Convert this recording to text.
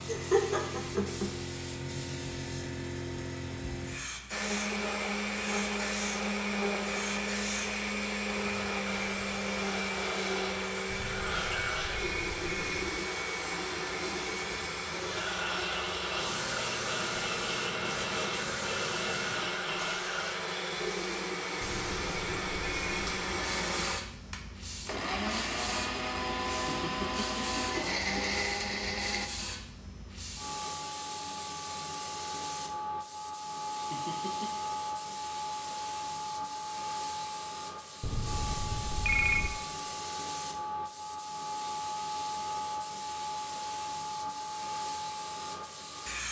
(no speech)